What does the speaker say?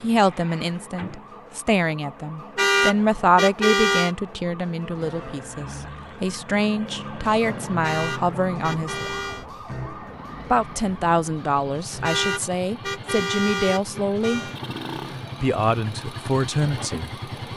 He held them an instant, staring at them, then methodically began to tear them into little pieces, a strange, tired smile hovering on his lips. About $10,000, I should say, said Jimmie Dale slowly. The ardent for eternity.